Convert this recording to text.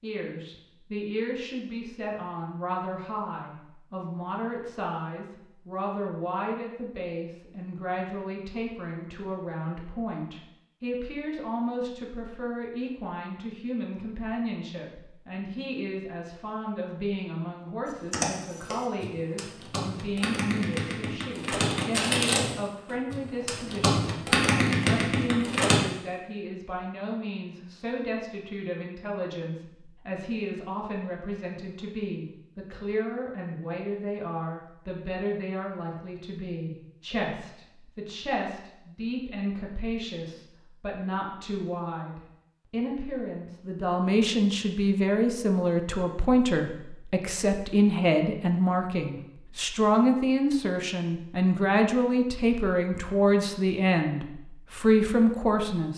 Ears. The ears should be set on rather high, of moderate size, rather wide at the base and gradually tapering to a round point. He appears almost to prefer equine to human companionship, and he is as fond of being among horses as a collie is of being in the midst of sheep. Yet he is of friendly disposition, and it must be noted that he is by no means so destitute of intelligence as he is often represented to be. The clearer and whiter they are, the better they are likely to be. Chest. The chest deep and capacious, but not too wide. In appearance, the Dalmatian should be very similar to a pointer, except in head and marking, strong at the insertion and gradually tapering towards the end, free from coarseness.